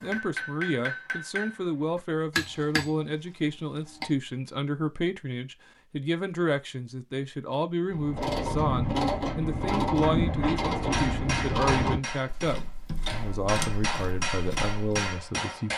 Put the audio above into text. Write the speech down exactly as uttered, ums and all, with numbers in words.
Empress Maria, concerned for the welfare of the charitable and educational institutions under her patronage, had given directions that they should all be removed to Kazan, and the things belonging to these institutions had already been packed up. I was often retarded by the unwillingness of the